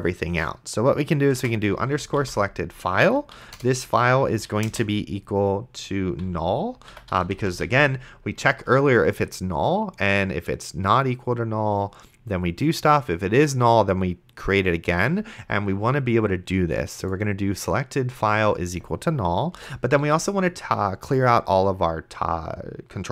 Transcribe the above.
everything out. So what we can do is we can do underscore selected file. This file is going to be equal to null because again, we check earlier if it's null, and if it's not equal to null, then we do stuff. If it is null, then we create it again, and we want to be able to do this. So we're going to do selected file is equal to null, but then we also want to clear out all of our control